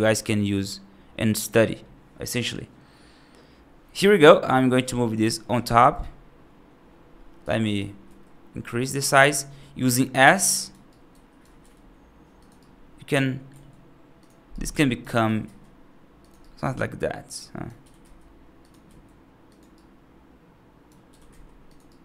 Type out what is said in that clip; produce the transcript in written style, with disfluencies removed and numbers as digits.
you guys can use and study essentially. Here we go. I'm going to move this on top. Let me increase the size using S. This can become something like that.